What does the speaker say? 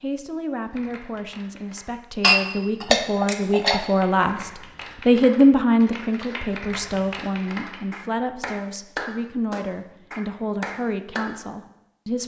Hastily wrapping their portions in a Spectator of the week before last, they hid them behind the crinkled paper stove ornament and fled upstairs to reconnoiter and to hold a hurried council.